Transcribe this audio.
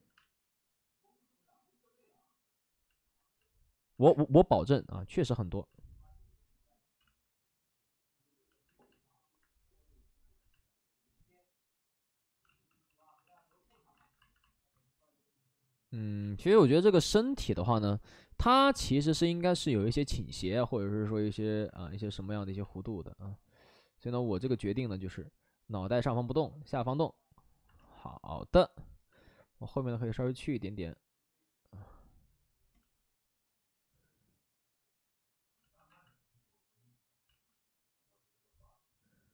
我保证啊，确实很多。其实我觉得这个身体的话呢，它其实是应该是有一些倾斜，或者是说一些什么样的一些弧度的啊。所以呢，我这个决定呢就是脑袋上方不动，下方动。好的，我后面呢可以稍微去一点点。